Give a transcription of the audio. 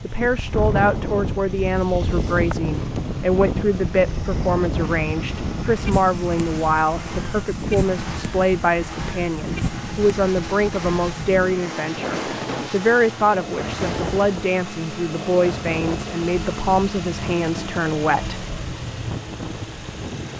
The pair strolled out towards where the animals were grazing and went through the bit the performance arranged, Chris marveling the while at the perfect coolness displayed by his companion, who was on the brink of a most daring adventure, the very thought of which sent the blood dancing through the boy's veins and made the palms of his hands turn wet.